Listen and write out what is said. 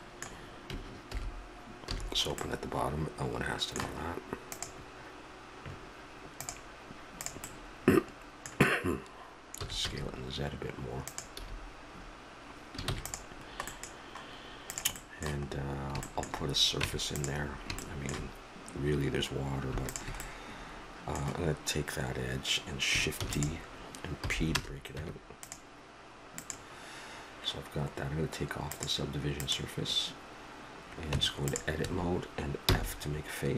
It's open at the bottom. No one has to know that. Scale it in the Z a bit more. And I'll put a surface in there. I mean, really there's water, but I'm going to take that edge and Shift D and P to break it out. So I've got that. I'm going to take off the subdivision surface and just go into edit mode and F to make a fade.